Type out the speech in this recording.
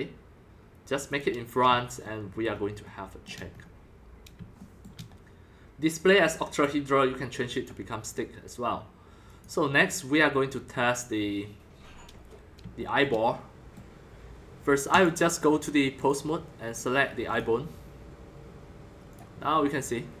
Just make it in front, and we are going to have a check. Display as octahedral, you can change it to become stick as well. So next, we are going to test the eyeball. First, I will just go to the pose mode and select the eye bone. Now we can see